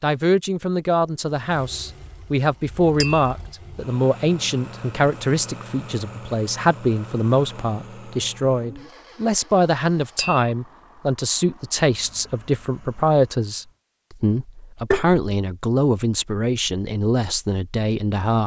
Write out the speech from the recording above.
Diverging from the garden to the house, we have before remarked that the more ancient and characteristic features of the place had been, for the most part, destroyed, less by the hand of time than to suit the tastes of different proprietors. Apparently in a glow of inspiration in less than a day and a half.